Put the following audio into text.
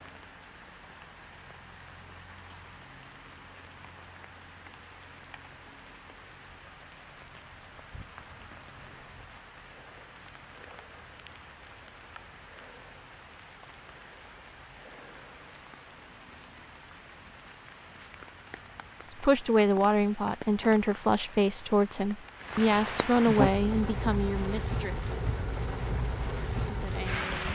Pushed away the watering pot and turned her flushed face towards him. Yes, run away and become your mistress, she said angrily.